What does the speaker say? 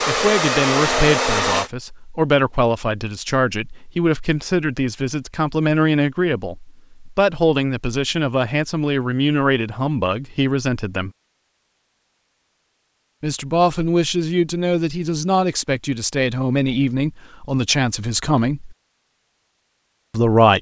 If Wegg had been worse paid for his office, or better qualified to discharge it, he would have considered these visits complimentary and agreeable. But holding the position of a handsomely remunerated humbug, he resented them. Mr. Boffin wishes you to know that he does not expect you to stay at home any evening on the chance of his coming. The right.